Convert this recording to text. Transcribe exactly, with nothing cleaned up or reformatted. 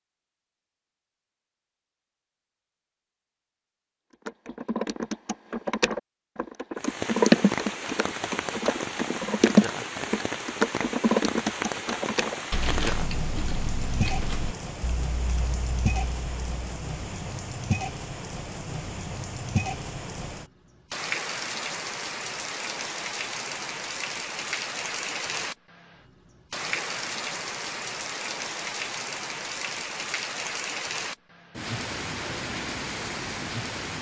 (no speech)